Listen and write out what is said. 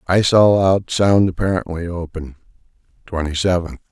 Ice all out, sound apparently open. 27th.